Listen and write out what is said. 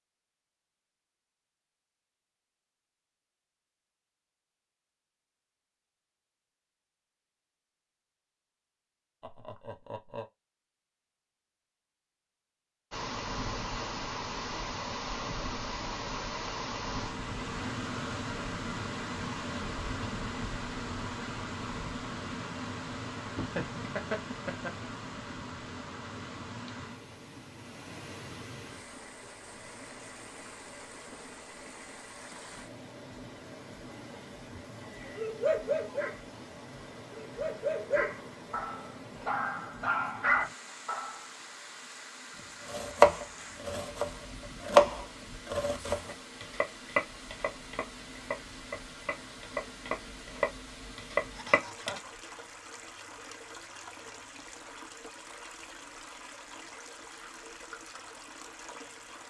(no speech)